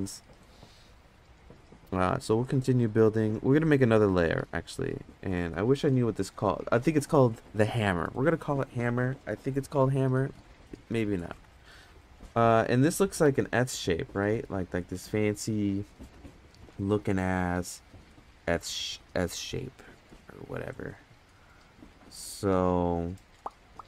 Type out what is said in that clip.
So we'll continue building. We're gonna make another layer actually, and I wish I knew what this called. I think it's called the hammer. We're gonna call it hammer. I think it's called hammer, maybe not. And this looks like an S shape, right? Like this fancy looking ass S shape or whatever. So